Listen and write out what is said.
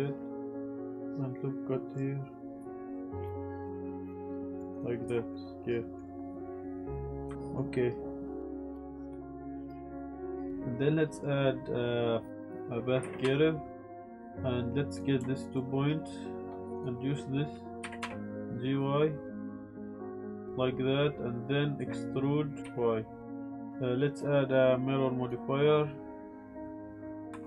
and look at here like that. Yeah, okay. And then let's add a back gear, and let's get this 2 point and use this GY like that, and then extrude Y. Let's add a mirror modifier